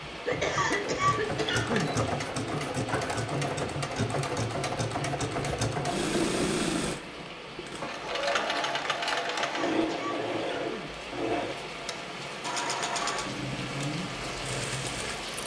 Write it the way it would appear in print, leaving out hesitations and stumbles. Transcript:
(no speech)